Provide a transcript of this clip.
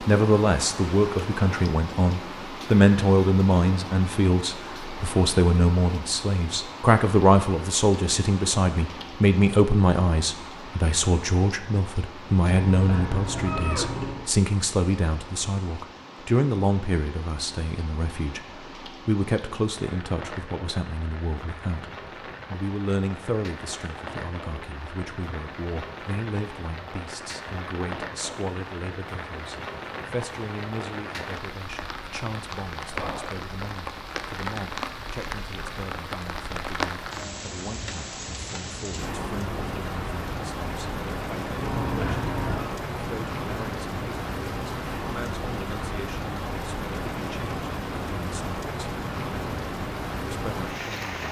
Nevertheless, the work of the country went on. The men toiled in the mines and fields, perforce they were no more than slaves. The crack of the rifle of the soldier sitting beside me made me open my eyes, and I saw George Milford, whom I had known in the Pearl Street days, sinking slowly down to the sidewalk. During the long period of our stay in the refuge, we were kept closely in touch with what was happening in the world without, and we were learning thoroughly the strength of the oligarchy with which we were at war. They lived like beasts in great, squalid labor ghettos, festering in misery and degradation, chance bombs that exploded the money for the mob, checked until its burden died from the ground, and the white hat and from forward to bring off the American slaves, by the population, afraid of violence and violence, a man's own denunciation of the changed in the sides.